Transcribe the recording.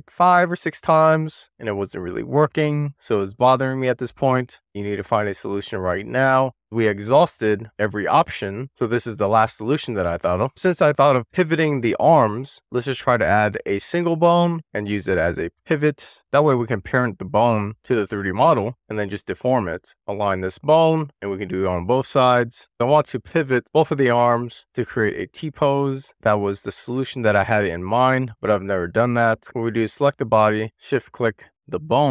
5 or 6 times and it wasn't really working. So it was bothering me at this point. You need to find a solution right now. We exhausted every option. So this is the last solution that I thought of. Since I thought of pivoting the arms, let's just try to add a single bone and use it as a pivot. That way we can parent the bone to the 3D model and then just deform it. Align this bone and we can do it on both sides. I want to pivot both of the arms to create a T-pose. That was the solution that I had in mind, but I've never done that. What we do is select the body, shift click the bone.